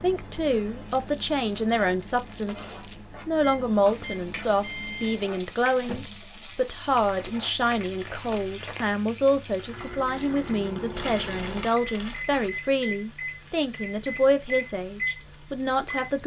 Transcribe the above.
Think, too, of the change in their own substance, no longer molten and soft, heaving and glowing, but hard and shiny and cold. Pan was also to supply him with means of pleasure and indulgence very freely, thinking that a boy of his age would not have the